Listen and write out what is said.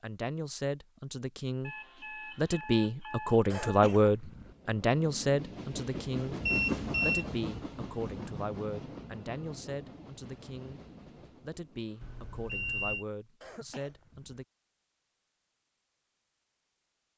And Daniel said unto the king, Let it be according to thy word. And Daniel said unto the king, Let it be according to thy word. And Daniel said unto the king, Let it be according to thy word. Said unto the